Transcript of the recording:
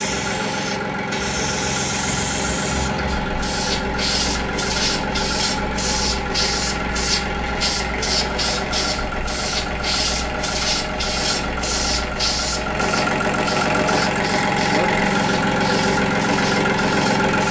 (no speech)